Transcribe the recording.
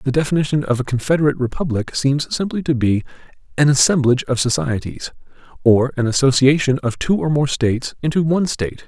The definition of a confederate republic seems simply to be an assemblage of societies, or an association of two or more states into one state.